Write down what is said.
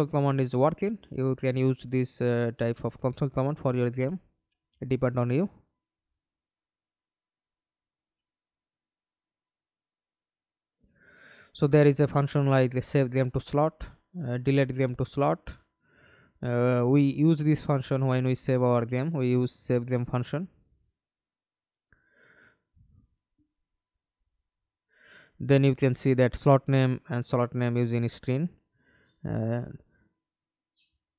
command is working, you can use this type of console command for your game. It depends on you. So there is a function like save game to slot, delete game to slot. We use this function when we save our game. We use save game function. Then you can see that slot name and slot name is in string.